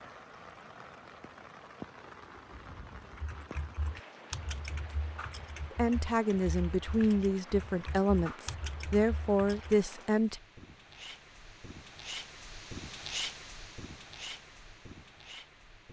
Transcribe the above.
Antagonism between these different elements. Therefore, this